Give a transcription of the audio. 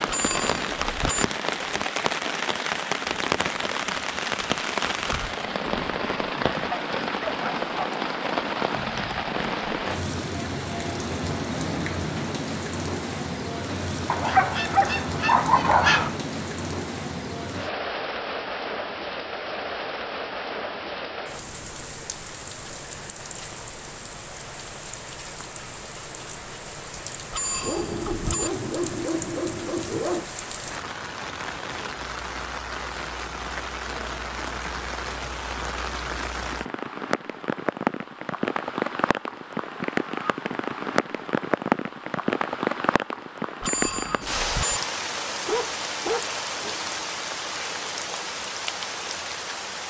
(no speech)